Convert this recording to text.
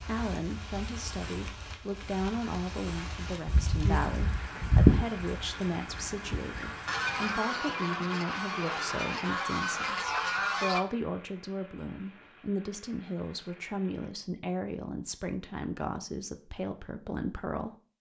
Alan, from his study, looked down on all the length of the Rexton Valley, at the head of which the manse was situated, and thought that evening might have looked so in its innocence, for all the orchards were abloom, and the distant hills were tremulous and aerial in springtime gauzes of pale purple and pearl.